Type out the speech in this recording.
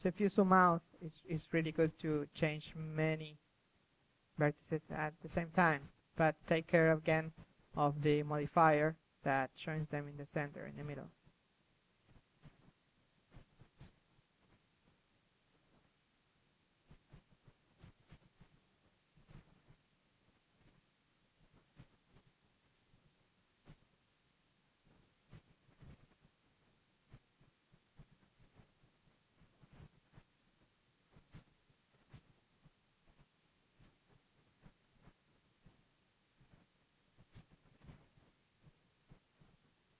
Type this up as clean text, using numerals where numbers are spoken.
So if you zoom out, it's really good to change many vertices at the same time, but take care again of the modifier that joins them in the center, in the middle.